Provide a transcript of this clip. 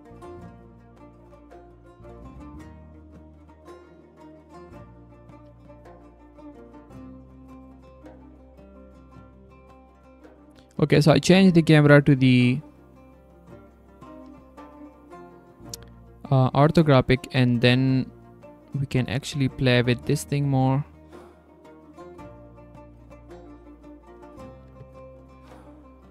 Okay, so I changed the camera to the orthographic, and then we can actually play with this thing more.